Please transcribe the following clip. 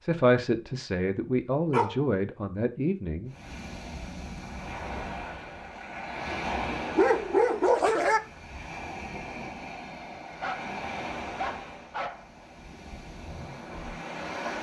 Suffice it to say that we all enjoyed on that evening